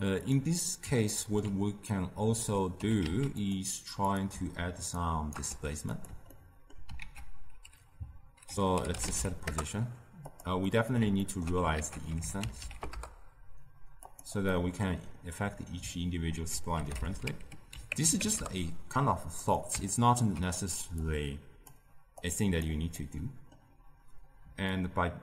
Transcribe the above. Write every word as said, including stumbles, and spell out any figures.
Uh, in this case, what we can also do is trying to add some displacement. So let's just set position. Uh, we definitely need to realize the instance so that we can affect each individual spline differently. This is just a kind of thought. It's not necessarily a thing that you need to do. And by